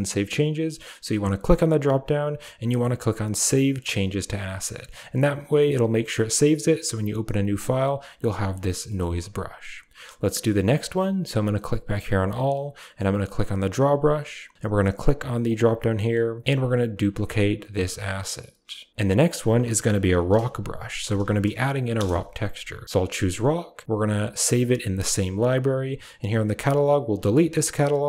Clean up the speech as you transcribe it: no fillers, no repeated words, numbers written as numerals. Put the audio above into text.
save changes. So you want to click on the drop down and you want to click on save changes to asset. And that way it'll make sure it saves it. So when you open a new file, you'll have this noise brush. Let's do the next one. So I'm going to click back here on all, and I'm going to click on the draw brush, and we're going to click on the drop down here, and we're going to duplicate this asset. And the next one is going to be a rock brush. So we're going to be adding in a rock texture. So I'll choose rock. We're going to save it in the same library. And here in the catalog, we'll delete this catalog.